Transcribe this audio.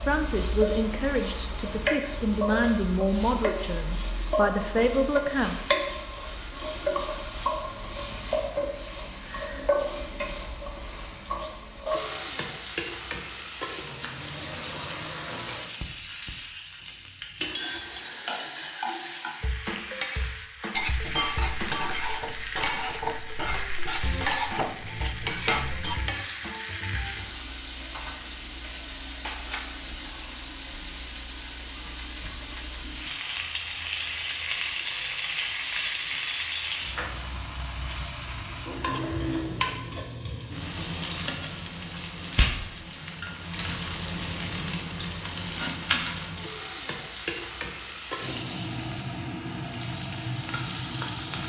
Francis was encouraged to persist in demanding more moderate terms by the favourable account